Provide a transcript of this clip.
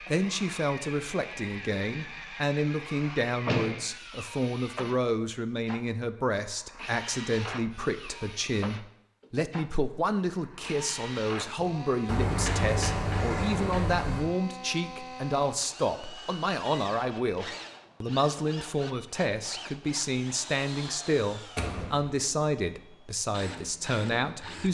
Then she fell to reflecting again, and in looking downwards, a thorn of the rose remaining in her breast accidentally pricked her chin. "Let me put one little kiss on those Holmbury lips, Tess, or even on that warmed cheek, and I'll stop. On my honour, I will." The muslined form of Tess could be seen standing still, undecided, beside this turnout, whose